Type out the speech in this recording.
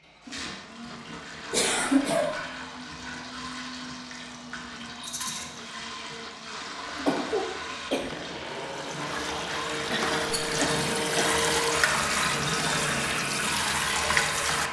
(no speech)